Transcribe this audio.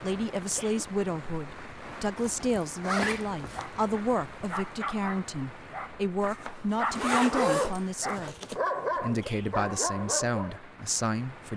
Lady Eversleigh's widowhood, Douglas Dale's lonely life are the work of Victor Carrington, a work not to be undone upon this earth. Indicated by the same sound, a sign for